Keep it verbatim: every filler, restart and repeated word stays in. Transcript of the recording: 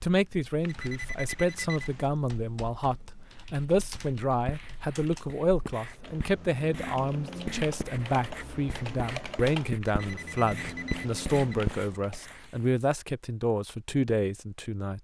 To make these rainproof, I spread some of the gum on them while hot, and this, when dry, had the look of oilcloth and kept the head, arms, chest and back free from damp. Rain came down in floods, and a storm broke over us, and we were thus kept indoors for two days and two nights.